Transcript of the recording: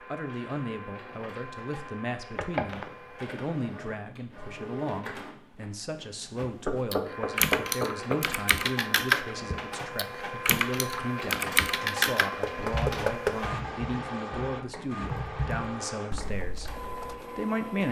Utterly unable, however, to lift the mass between them, they could only drag and push it along, and such a slow toil was it that there was no time to remove the traces of its track before Lilith came down and saw a broad white line leading from the door of the studio down the cellar stairs. They might manage